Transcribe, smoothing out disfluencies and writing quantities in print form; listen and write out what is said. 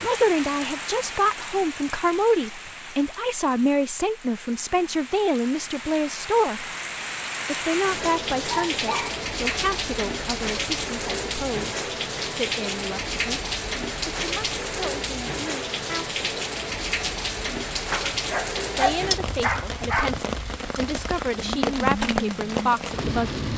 Mother and I have just got home from Carmody, and I saw Mary Sentner from Spencer Vale in Mr. Blair's store. If they're not back by sunset, you'll have to go with other assistants, I suppose," said Anne reluctantly. "But you mustn't tell anything you do afterward." Diana the faithful had a pencil, and discovered a sheet of wrapping paper in the box of the buggy.